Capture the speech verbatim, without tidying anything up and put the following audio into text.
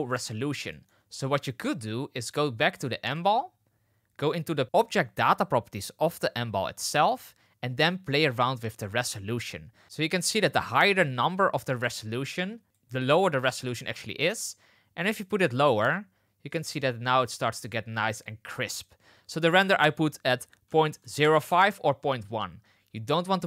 resolution. So what you could do is go back to the M ball, go into the object data properties of the M ball itself, and then play around with the resolution. So you can see that the higher the number of the resolution, the lower the resolution actually is. And if you put it lower, you can see that now it starts to get nice and crisp. So the render I put at zero point zero five or zero point one. You don't want to